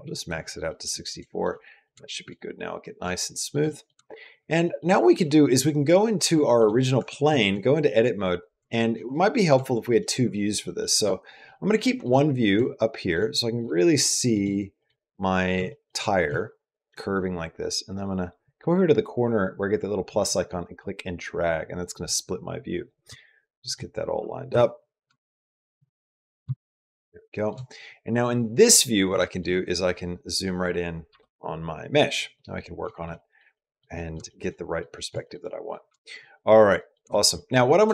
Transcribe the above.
I'll just max it out to 64. That should be good now. It'll get nice and smooth. And now what we can do is we can go into our original plane, go into edit mode, and it might be helpful if we had 2 views for this. So I'm going to keep one view up here so I can really see my tire curving like this. And then I'm going to go over to the corner where I get the little plus icon and click and drag, and that's going to split my view. Just get that all lined up. There we go. And now in this view, what I can do is I can zoom right in on my mesh. Now I can work on it and get the right perspective that I want. All right, awesome. Now what I'm going